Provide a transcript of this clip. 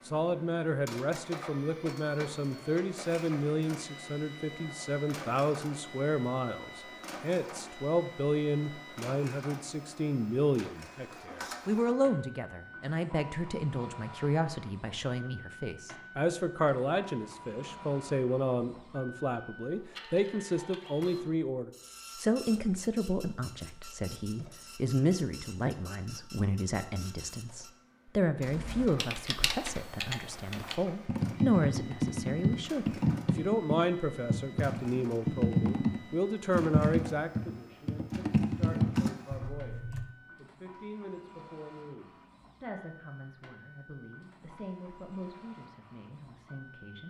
Solid matter had wrested from liquid matter some 37,657,000 square miles, hence 12,916,000,000 hectares. We were alone together, and I begged her to indulge my curiosity by showing me her face. As for cartilaginous fish, Conseil went on unflappably, they consist of only 3 orders. So inconsiderable an object, said he, is misery to light minds when it is at any distance. There are very few of us who profess it that understand the full, nor is it necessary we should. If you don't mind, Professor, Captain Nemo told me, we'll determine our exact position and start our voyage. It's 15 minutes before noon. Dazzler Commons were, I believe, the same with what most readers have made on the same occasion.